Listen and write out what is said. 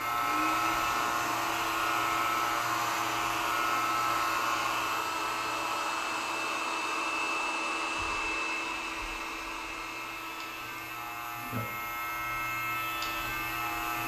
Ja.